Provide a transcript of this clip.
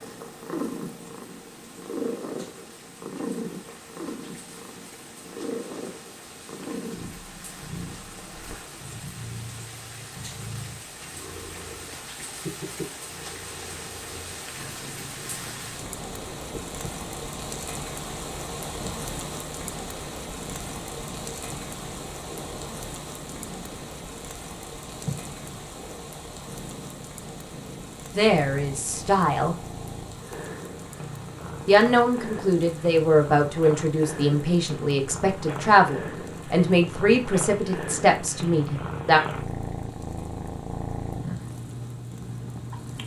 There is style. The unknown concluded they were about to introduce the impatiently expected traveler, and made 3 precipitate steps to meet him.